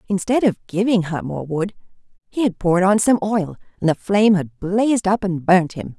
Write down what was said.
Instead of giving her more wood, he had poured on some oil, and the flame had blazed up and burnt him.